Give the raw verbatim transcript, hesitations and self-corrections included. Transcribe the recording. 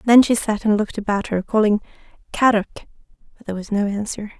Then she sat and looked about her, calling "Karuk," but there was no answer.